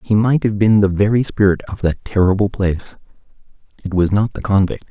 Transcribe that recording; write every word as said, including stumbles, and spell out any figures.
He might have been the very spirit of that terrible place. It was not the convict.